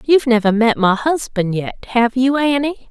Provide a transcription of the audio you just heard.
You've never met my husband yet, have you, Annie?